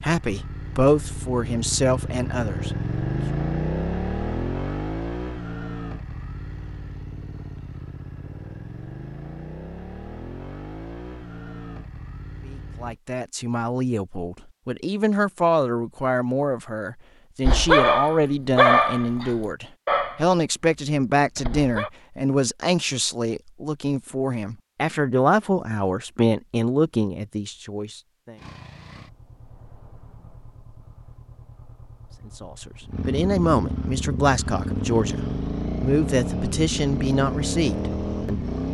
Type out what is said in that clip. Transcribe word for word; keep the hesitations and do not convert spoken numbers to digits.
happy, both for himself and others. Like that to my Leopold. Would even her father require more of her than she had already done and endured? Helen expected him back to dinner and was anxiously looking for him. After a delightful hour spent in looking at these choice things and saucers. But in a moment, Mister Glasscock of Georgia moved that the petition be not received.